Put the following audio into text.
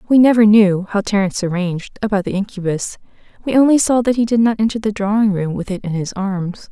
We never knew how Terence arranged about the incubus. We only saw that he did not enter the drawing room with it in his arms.